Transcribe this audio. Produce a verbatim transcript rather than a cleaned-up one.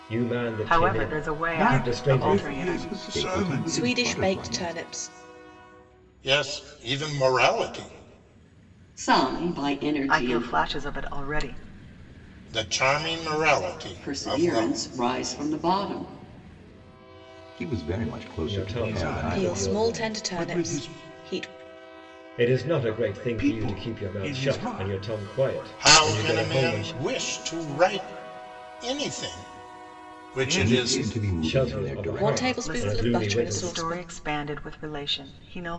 You man that However, there's a way out of altering it. Swedish baked turnips. Yes, even morality. Some by energy. I feel flashes of it already. The charming morality. Perseverance rise from the bottom. He was very much closer to the hair than I Peel small tender turnips. Heat. It is not a great thing for you to keep your mouth shut and your tongue quiet. How can a man wish to write anything which it is? One tablespoonful of butter in a saucepan. The story expanded with relation. He no